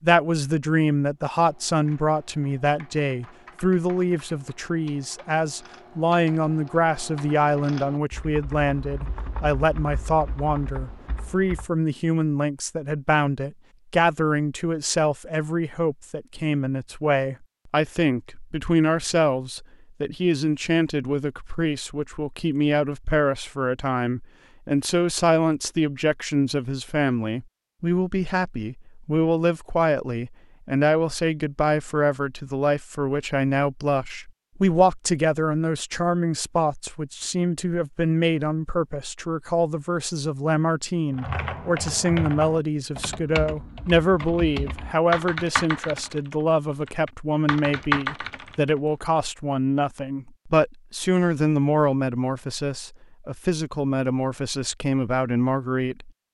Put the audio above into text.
That was the dream that the hot sun brought to me that day, through the leaves of the trees, as, lying on the grass of the island on which we had landed, I let my thought wander, free from the human links that had bound it, gathering to itself every hope that came in its way. I think, between ourselves, that he is enchanted with a caprice which will keep me out of Paris for a time, and so silence the objections of his family. We will be happy, we will live quietly, and I will say goodbye forever to the life for which I now blush. We walked together in those charming spots which seemed to have been made on purpose to recall the verses of Lamartine, or to sing the melodies of Scudo. Never believe, however disinterested the love of a kept woman may be, that it will cost one nothing. But, sooner than the moral metamorphosis, a physical metamorphosis came about in Marguerite.